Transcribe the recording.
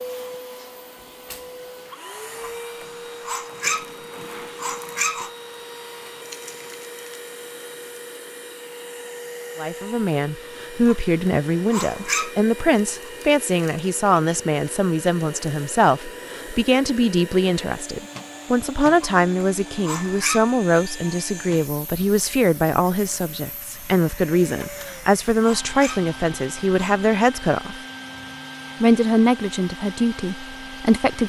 Life of a man who appeared in every window, and the prince, fancying that he saw in this man some resemblance to himself, began to be deeply interested. Once upon a time there was a king who was so morose and disagreeable that he was feared by all his subjects, and with good reason, as for the most trifling offences he would have their heads cut off. Rendered her negligent of her duty, and affected